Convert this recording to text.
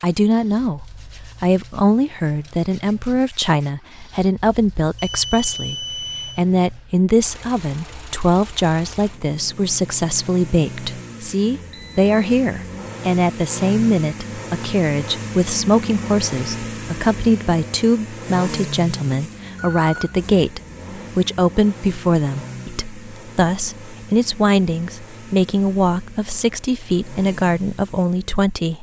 I do not know. I have only heard that an emperor of China had an oven built expressly, and that in this oven 12 jars like this were successfully baked. See, they are here. And at the same minute a carriage with smoking horses, accompanied by 2 mounted gentlemen, arrived at the gate, which opened before them, thus, in its windings, making a walk of 60 feet in a garden of only 20.